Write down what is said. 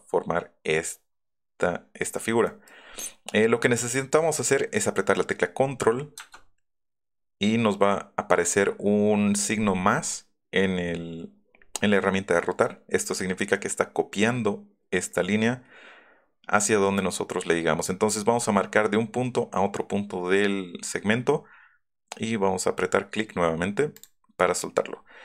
formar esta figura. Lo que necesitamos hacer es apretar la tecla Control y nos va a aparecer un signo más en la herramienta de rotar. Esto significa que está copiando esta línea hacia donde nosotros le digamos. Entonces vamos a marcar de un punto a otro punto del segmento y vamos a apretar clic nuevamente para soltarlo.